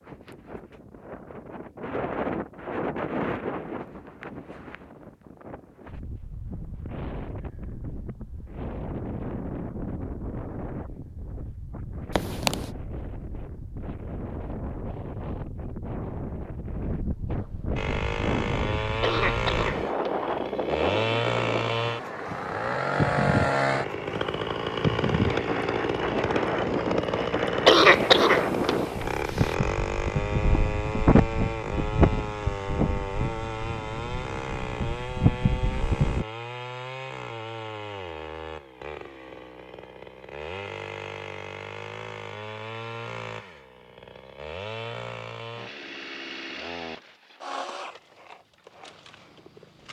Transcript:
(no speech)